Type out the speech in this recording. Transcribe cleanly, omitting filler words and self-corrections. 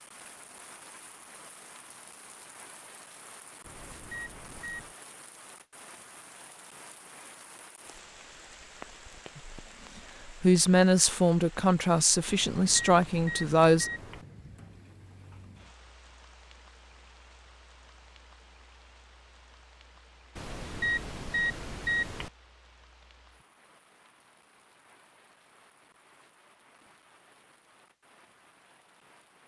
whose manners formed a contrast sufficiently striking to those